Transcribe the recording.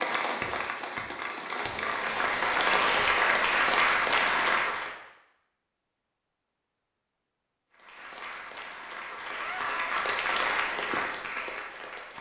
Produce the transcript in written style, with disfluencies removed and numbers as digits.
(no speech)